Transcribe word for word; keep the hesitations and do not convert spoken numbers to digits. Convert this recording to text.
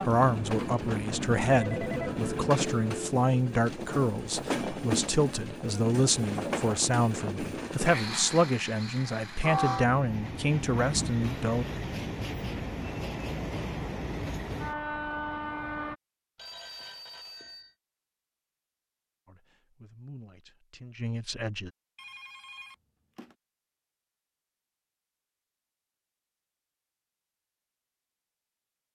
Her arms were upraised, her head, with clustering flying dark curls, was tilted as though listening for a sound from me. With heavy, sluggish engines, I panted down and came to rest in dull... with moonlight tinging its edges.